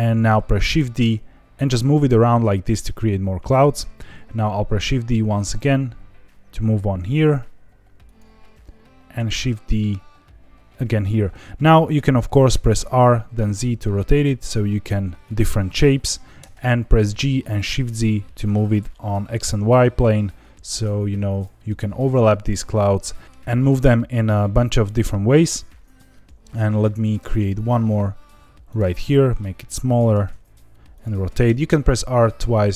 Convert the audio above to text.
and now press Shift D and just move it around like this to create more clouds. Now I'll press Shift D once again to move on here, and Shift D again here. Now you can of course press R then Z to rotate it so you can different shapes, and press G and Shift Z to move it on X and Y plane, so you know you can overlap these clouds and move them in a bunch of different ways. And let me create one more right here, make it smaller and rotate. You can press R twice